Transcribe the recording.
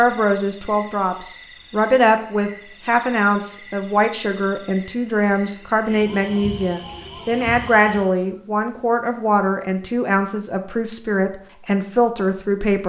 of roses, 12 drops. Rub it up with ½ ounce of white sugar and 2 grams carbonate magnesia. Then add gradually 1 quart of water and 2 ounces of proof spirit and filter through paper.